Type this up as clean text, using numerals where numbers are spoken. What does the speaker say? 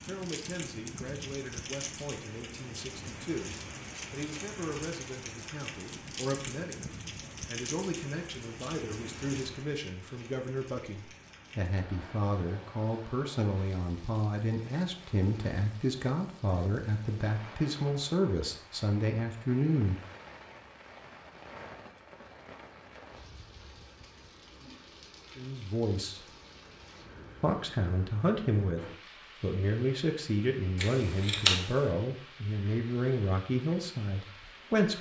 Harold Mackenzie graduated at West Point in 1862, but he was never a resident of the county or of Connecticut, and his only connection with either was through his commission from Governor Buckey. The happy father called personally on Pod and asked him to act as godfather at the baptismal service Sunday afternoon. His voice. Foxhound to hunt him with, but merely succeeded in running him to the burrow in a neighboring rocky hillside, whence